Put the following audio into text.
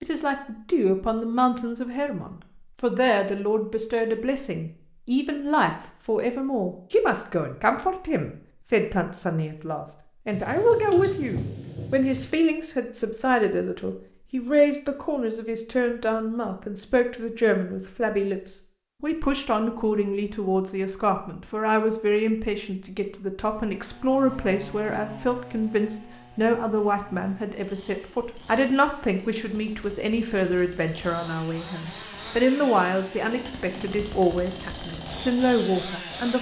It is like the dew upon the mountains of Hermon, for there the Lord bestowed a blessing, even life for evermore." "You must go and comfort him," said Tant Sannie at last, "and I will go with you." When his feelings had subsided a little, he raised the corners of his turned down mouth and spoke to the German with flabby lips. We pushed on accordingly towards the escarpment, for I was very impatient to get to the top and explore a place where I felt convinced no other white man had ever set foot. I did not think we should meet with any further adventure on our way home, but in the wilds the unexpected is always happening. It's in low water, and the